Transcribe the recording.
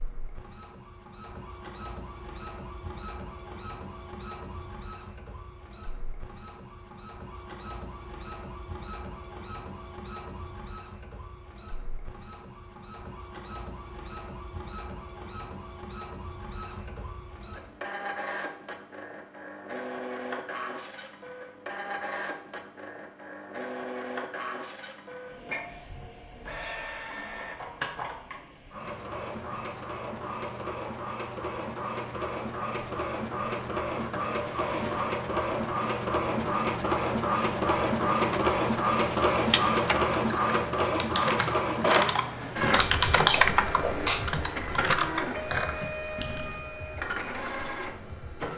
(no speech)